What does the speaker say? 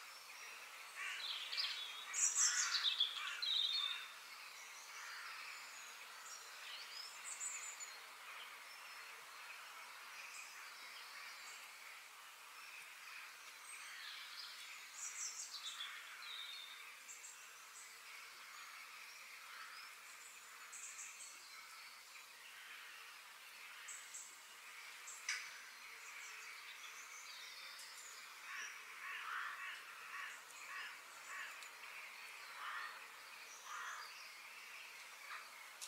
(no speech)